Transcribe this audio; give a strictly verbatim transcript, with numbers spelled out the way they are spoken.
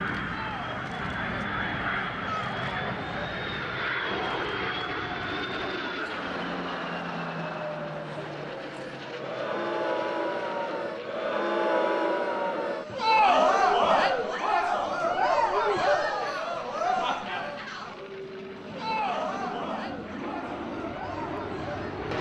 (no speech)